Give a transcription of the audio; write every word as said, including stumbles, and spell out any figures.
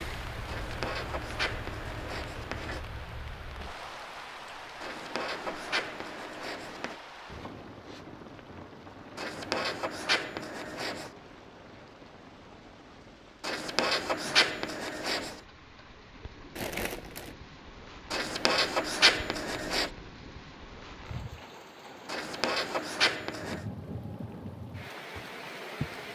(no speech)